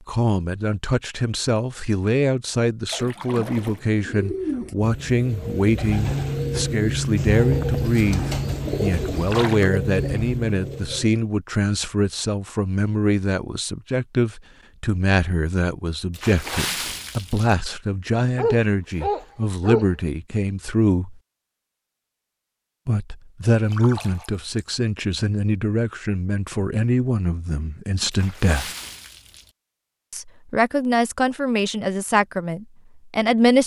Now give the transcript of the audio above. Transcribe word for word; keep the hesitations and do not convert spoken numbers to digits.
Calm and untouched himself, he lay outside the circle of evocation, watching, waiting, scarcely daring to breathe, yet well aware that any minute the scene would transfer itself from memory that was subjective to matter that was objective. A blast of giant energy, of liberty, came through. But that a movement of six inches in any direction meant for any one of them instant death. Recognize confirmation as a sacrament and administer